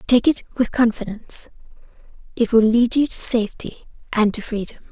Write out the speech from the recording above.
Take it with confidence. It will lead you to safety and to freedom.